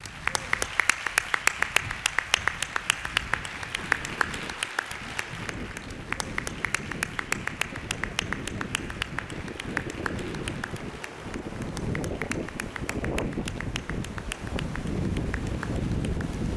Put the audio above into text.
(no speech)